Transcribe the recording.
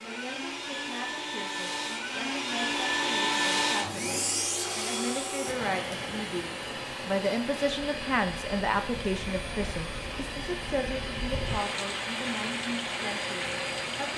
Remember to snap and circle recognize patronage and administer the rite of leading by the imposition of hands and the application of chrism. Is this observed to be a powerful in the 19th century?